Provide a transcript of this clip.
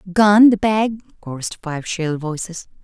"Gone, the bag?" chorused 5 shrill voices.